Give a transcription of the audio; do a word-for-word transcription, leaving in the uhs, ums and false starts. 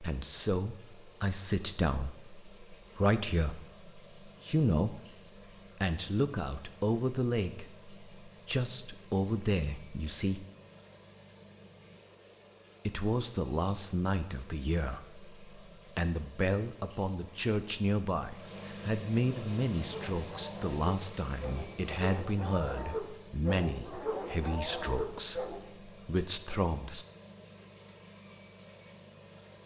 And so I sit down, right here, you know, and look out over the lake, just over there, you see. It was the last night of the year, and the bell upon the church nearby had made many strokes the last time it had been heard, many heavy strokes, which throbbed